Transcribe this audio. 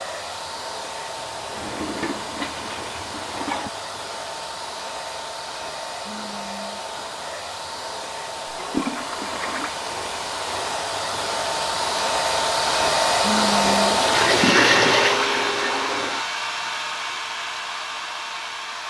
(no speech)